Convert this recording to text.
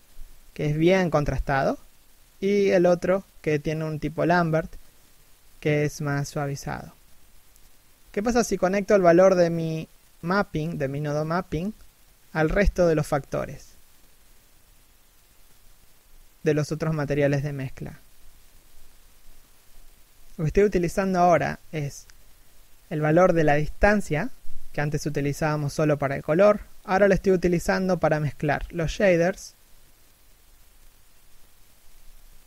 que es bien contrastado, y el otro que tiene un tipo Lambert, que es más suavizado. ¿Qué pasa si conecto el valor de mi mapping, de mi nodo mapping, al resto de los factores de los otros materiales de mezcla? Lo que estoy utilizando ahora es el valor de la distancia, que antes utilizábamos solo para el color. Ahora lo estoy utilizando para mezclar los shaders